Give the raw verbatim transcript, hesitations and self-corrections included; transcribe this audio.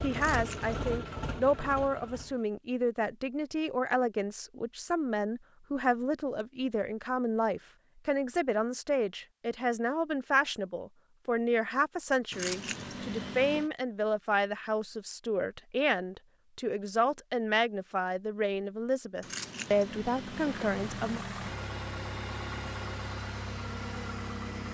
He has, I think, no power of assuming either that dignity or elegance which some men, who have little of either in common life, can exhibit on the stage. It has now been fashionable, for near half a century, to defame and vilify the house of Stuart, and to exalt and magnify the reign of Elizabeth, lived without the concurrence of